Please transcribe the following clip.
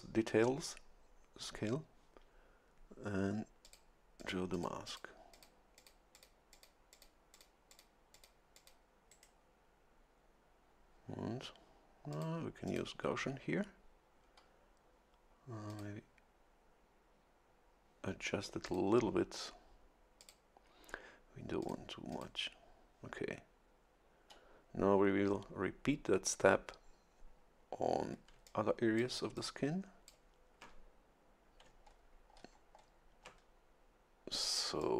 details scale and draw the mask. And we can use Gaussian here. Maybe adjust it a little bit. We don't want too much. Okay. Now we will repeat that step on other areas of the skin. So